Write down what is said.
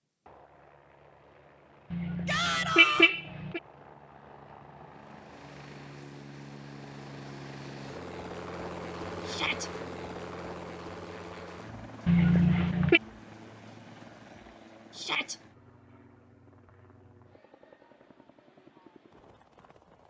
Shit! Shit!